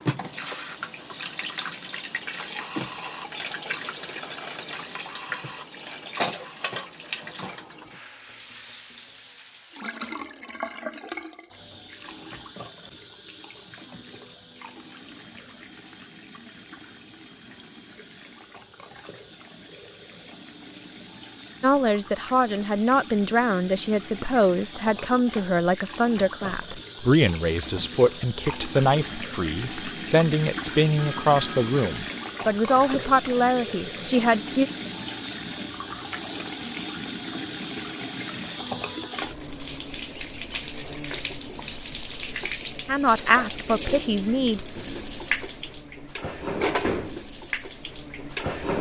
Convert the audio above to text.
Knowledge that Hardin had not been drowned as she had supposed had come to her like a thunderclap. Brian raised his foot and kicked the knife free, sending it spinning across the room. But with all her popularity, she had few... cannot ask for pity's need.